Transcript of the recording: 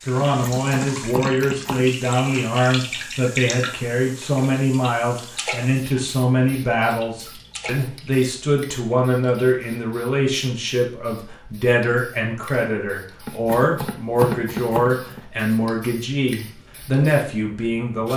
Geronimo and his warriors laid down the arms that they had carried so many miles and into so many battles. And they stood to one another in the relationship of debtor and creditor, or mortgagor and mortgagee, the nephew being the